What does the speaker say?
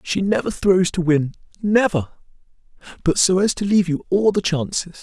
She never throws to win, never, but so as to leave you all the chances.